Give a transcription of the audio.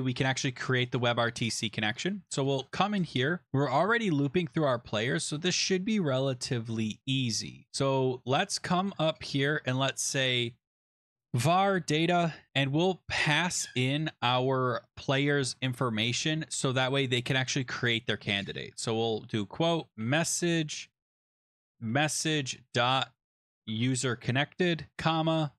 we can actually create the WebRTC connection. So we'll come in here. We're already looping through our players, so this should be relatively easy. So let's come up here and let's say var data, and we'll pass in our players information so that way they can actually create their candidate. So we'll do quote message dot user connected, comma,